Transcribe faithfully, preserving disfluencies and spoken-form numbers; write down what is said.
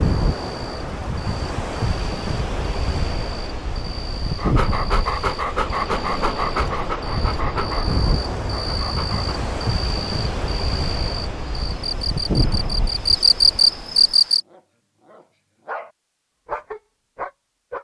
(no speech)